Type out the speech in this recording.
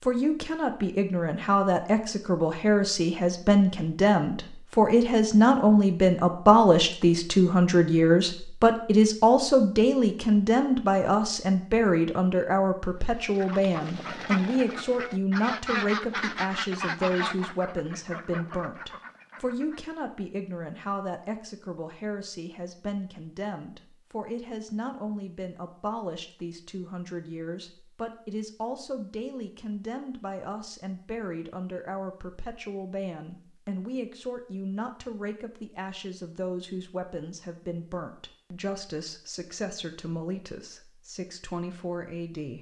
For you cannot be ignorant how that execrable heresy has been condemned, for it has not only been abolished these 200 years, but it is also daily condemned by us and buried under our perpetual ban, and we exhort you not to rake up the ashes of those whose weapons have been burnt. For you cannot be ignorant how that execrable heresy has been condemned, for it has not only been abolished these 200 years, but it is also daily condemned by us and buried under our perpetual ban, and we exhort you not to rake up the ashes of those whose weapons have been burnt. Justus, successor to Mellitus, 624 AD.